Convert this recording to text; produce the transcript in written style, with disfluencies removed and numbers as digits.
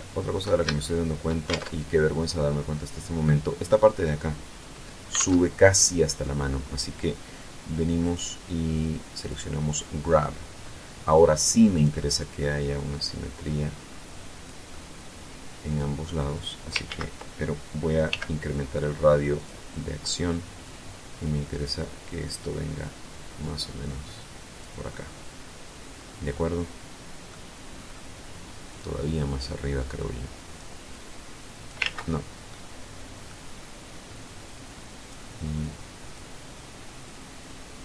Otra cosa de la que me estoy dando cuenta, y qué vergüenza darme cuenta hasta este momento, esta parte de acá sube casi hasta la mano, así que venimos y seleccionamos Grab. Ahora sí me interesa que haya una simetría en ambos lados, así que, pero voy a incrementar el radio de acción y me interesa que esto venga más o menos por acá, ¿de acuerdo? Todavía más arriba, creo yo. No.